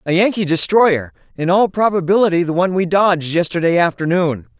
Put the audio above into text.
A Yankee destroyer, in all probability the one we dodged yesterday afternoon.